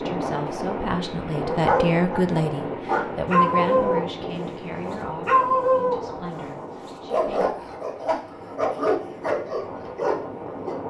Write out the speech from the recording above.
herself so passionately to that dear, good lady that when the Grand Barouche came to carry her off into splendor, she made